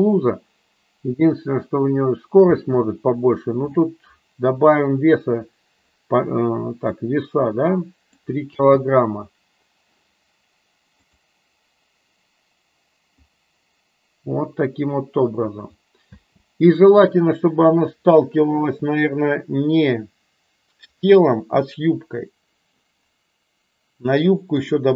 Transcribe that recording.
Луза. Единственное, что у него скорость может побольше. Но тут добавим веса. Так, веса, да? 3 килограмма. Вот таким вот образом. И желательно, чтобы она сталкивалась, наверное, не с телом, а с юбкой. На юбку еще добавим